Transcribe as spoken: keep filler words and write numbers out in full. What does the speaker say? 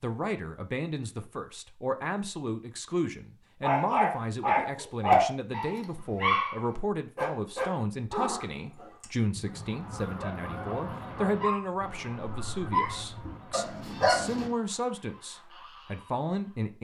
The writer abandons the first, or absolute exclusion, and modifies it with the explanation that the day before a reported fall of stones in Tuscany, June sixteenth, seventeen ninety-four, there had been an eruption of Vesuvius. A similar substance had fallen in